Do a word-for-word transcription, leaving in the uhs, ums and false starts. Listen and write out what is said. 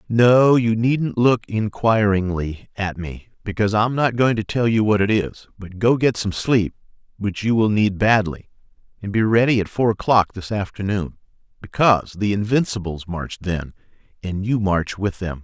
No, you needn't look inquiringly at me, because I'm not going to tell you what it is, but go get some sleep, which you will need badly, and be ready at four o'clock this afternoon, because the Invincibles march then, and you march with them.